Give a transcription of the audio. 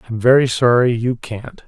I'm very sorry you can't.